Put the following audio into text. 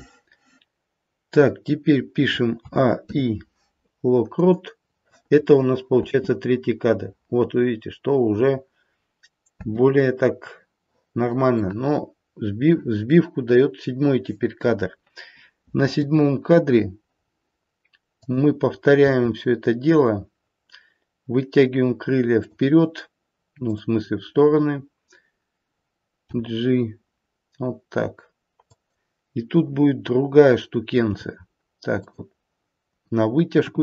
Так, теперь пишем AI LockRoot. Это у нас получается третий кадр. Вот видите, что уже более так нормально. Но сбивку дает седьмой теперь кадр. На седьмом кадре мы повторяем все это дело. Вытягиваем крылья вперед. Ну, в смысле в стороны. G. Вот так. И тут будет другая штукенция. Так, вот на вытяжку